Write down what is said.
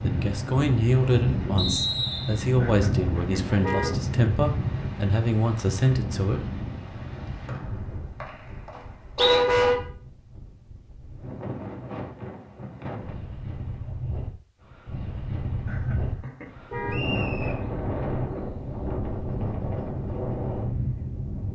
Gascoigne yielded at once, as he always did when his friend lost his temper, and having once assented to it,